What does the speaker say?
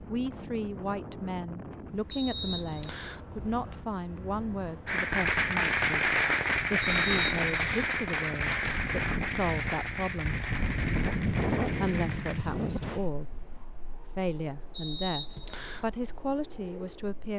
We three white men, looking at the Malay, could not find one word to the purpose amongst us, if indeed there existed a word that could solve that problem. Unless what happens to all, failure and death. But his quality was to appear